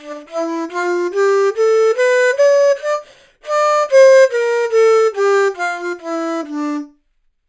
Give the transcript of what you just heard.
(no speech)